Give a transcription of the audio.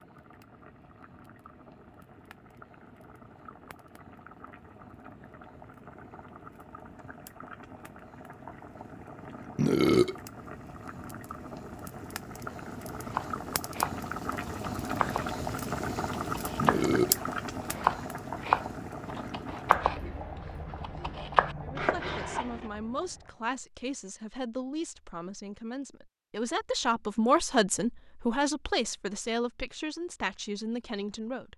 Most classic cases have had the least promising commencement. It was at the shop of Morse Hudson, who has a place for the sale of pictures and statues in the Kennington Road.